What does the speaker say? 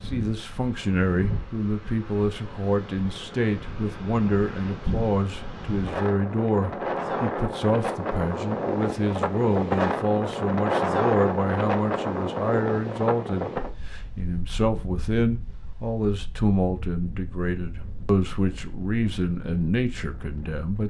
See this functionary, whom the people escort in state with wonder and applause to his very door. He puts off the pageant with his robe and falls so much lower by how much he was higher exalted. In himself within, all is tumult and degraded. Those which reason and nature condemn, but